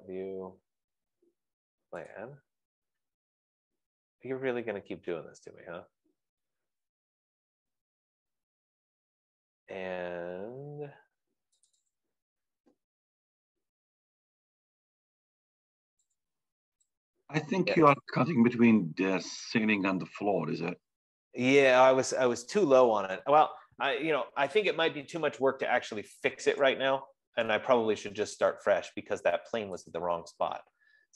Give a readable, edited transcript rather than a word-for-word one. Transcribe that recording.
view plan. You're really going to keep doing this to me, huh? And I think you are cutting between the ceiling and the floor, is it? Yeah, I was too low on it. Well, I think it might be too much work to actually fix it right now, and I probably should just start fresh because that plane was at the wrong spot.